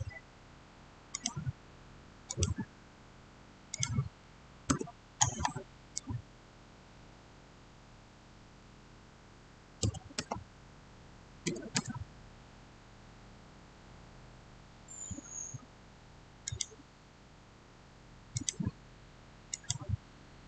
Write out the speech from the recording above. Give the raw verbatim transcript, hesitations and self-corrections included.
(no speech)